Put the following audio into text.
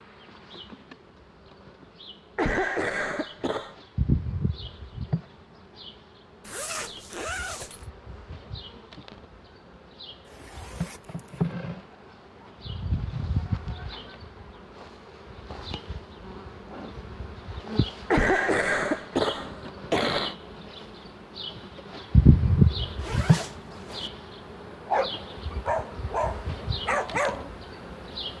(no speech)